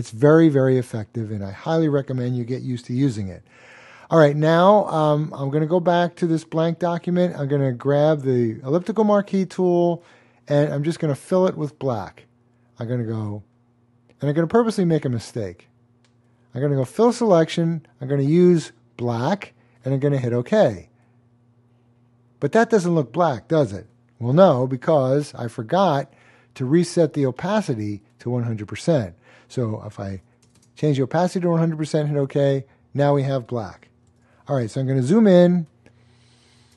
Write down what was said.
It's very, very effective, and I highly recommend you get used to using it. All right, now I'm going to go back to this blank document. I'm going to grab the elliptical marquee tool, and I'm just going to fill it with black. I'm going to go, and I'm going to purposely make a mistake. I'm going to go fill selection. I'm going to use black, and I'm going to hit OK. But that doesn't look black, does it? Well, no, because I forgot to reset the opacity to 100%. So if I change the opacity to 100%, hit OK, now we have black. All right, so I'm going to zoom in,